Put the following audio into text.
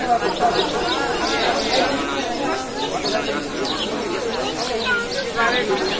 (no speech)